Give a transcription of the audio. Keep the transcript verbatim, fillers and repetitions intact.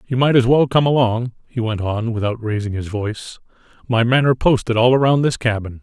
"You might as well come along," he went on without raising his voice. "My men are posted all around this cabin.